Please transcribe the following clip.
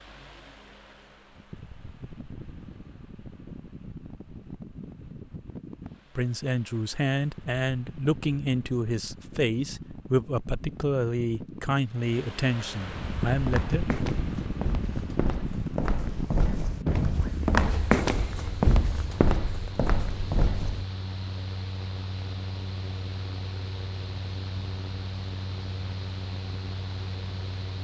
Prince Andrew's hand and looking into his face with a particularly kindly attention. "I am Letter."